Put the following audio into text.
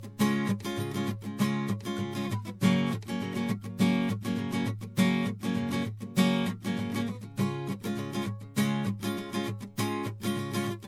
(no speech)